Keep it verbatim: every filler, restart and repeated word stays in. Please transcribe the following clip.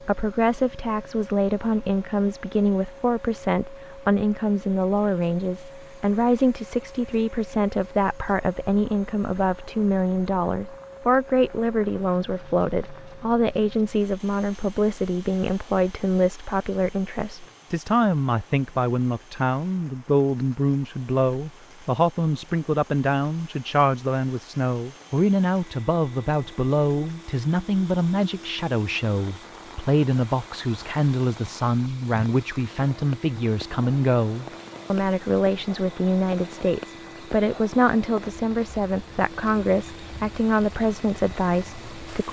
A progressive tax was laid upon incomes beginning with four percent on incomes in the lower ranges, and rising to sixty-three percent of that part of any income above two million dollars. Four great Liberty Loans were floated, all the agencies of modern publicity being employed to enlist popular interest. "'Tis time, I think, by Wenlock town, the golden broom should blow, the hawthorn sprinkled up and down should charge the land with snow. For in and out, above, about, below, 'tis nothing but a magic shadow show, played in a box whose candle is the sun, round which we phantom figures come and go." Diplomatic relations with the United States, but it was not until December seventh that Congress, acting on the President's advice,